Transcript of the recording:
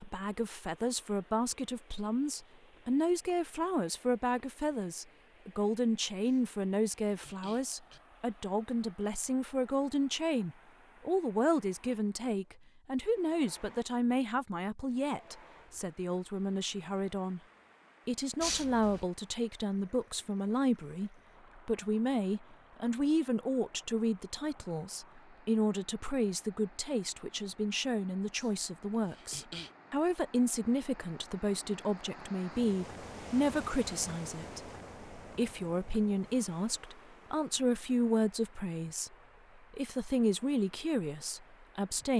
A bag of feathers for a basket of plums, a nosegay of flowers for a bag of feathers, a golden chain for a nosegay of flowers, a dog and a blessing for a golden chain. All the world is give and take, and who knows but that I may have my apple yet, said the old woman as she hurried on. It is not allowable to take down the books from a library, but we may, and we even ought to read the titles, in order to praise the good taste which has been shown in the choice of the works. However insignificant the boasted object may be, never criticise it. If your opinion is asked, answer a few words of praise. If the thing is really curious, abstain.